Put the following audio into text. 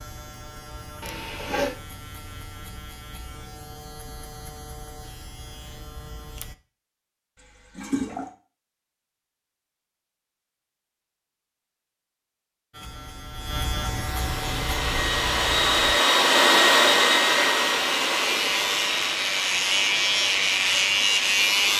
(no speech)